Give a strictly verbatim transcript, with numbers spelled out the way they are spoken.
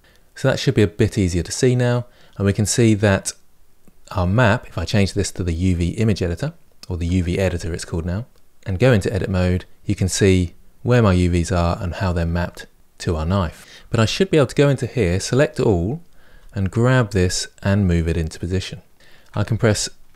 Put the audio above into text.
So that should be a bit easier to see now, and we can see that our map, if I change this to the U V image editor, or the U V editor it's called now, and go into edit mode, you can see where my U Vs are and how they're mapped to our knife. But I should be able to go into here, select all, and grab this and move it into position. I can press